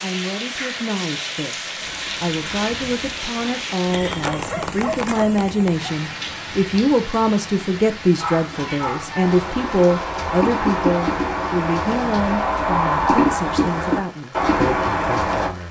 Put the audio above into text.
I'm ready to acknowledge this. I will try to look upon it all as a freak of my imagination. If you will promise to forget these dreadful days, and if other people, would leave me alone, then I won't think such things about me.